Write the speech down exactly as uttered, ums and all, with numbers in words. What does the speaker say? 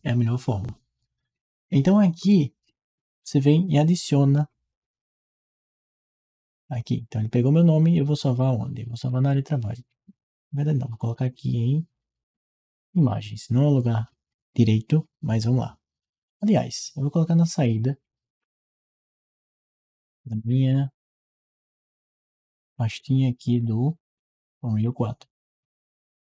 é a melhor forma. Então aqui, você vem e adiciona aqui. Então ele pegou meu nome e eu vou salvar onde? Eu vou salvar na área de trabalho. Na verdade não, vou colocar aqui em imagens. Não é o lugar direito, mas vamos lá. Aliás, eu vou colocar na saída da minha pastinha aqui do Unreal quatro.